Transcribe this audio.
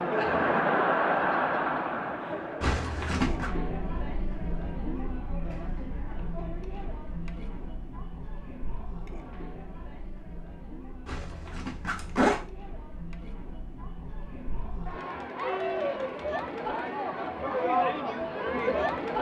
(no speech)